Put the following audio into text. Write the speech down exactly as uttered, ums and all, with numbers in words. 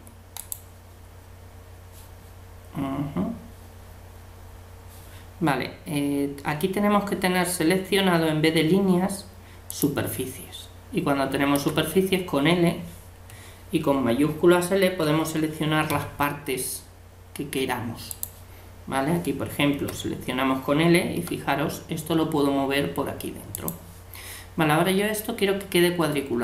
Uh-huh. Vale, eh, aquí tenemos que tener seleccionado en vez de líneas, superficies. Y cuando tenemos superficies con L y con mayúsculas L podemos seleccionar las partes que queramos. ¿Vale? Aquí por ejemplo seleccionamos con L y fijaros, esto lo puedo mover por aquí dentro. Vale, ahora yo esto quiero que quede cuadriculado.